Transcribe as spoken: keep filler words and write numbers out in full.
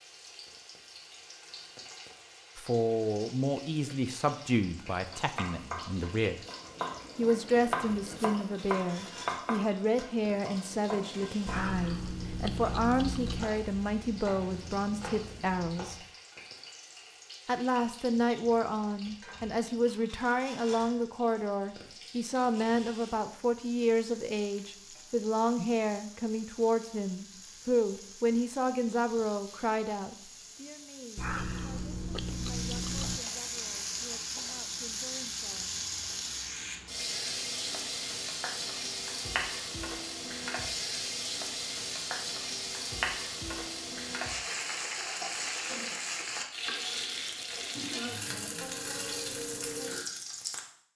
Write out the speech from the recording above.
for more easily subdued by attacking them in the rear. He was dressed in the skin of a bear. He had red hair and savage-looking eyes, and for arms he carried a mighty bow with bronze-tipped arrows. At last the night wore on, and as he was retiring along the corridor, he saw a man of about forty years of age, with long hair, coming towards him, who, when he saw Genzaburo, cried out, "Dear me, my young lord Genzaburo, who has come out to enjoy himself."